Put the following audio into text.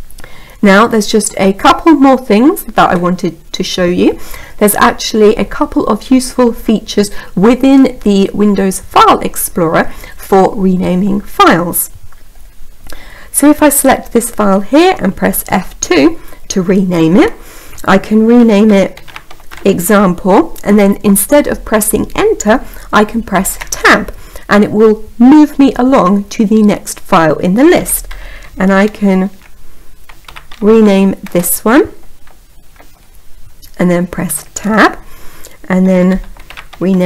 Now there's just a couple more things that I wanted to show you. There's actually a couple of useful features within the Windows File Explorer for renaming files. So if I select this file here and press F2 to rename it, I can rename it example, and then instead of pressing enter I can press tab and it will move me along to the next file in the list, and I can rename this one and then press tab and then rename